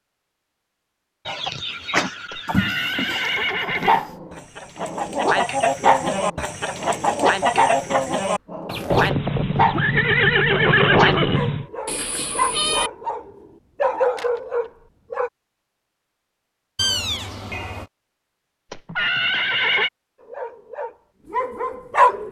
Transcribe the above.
(no speech)